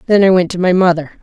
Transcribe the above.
Then I went to my mother.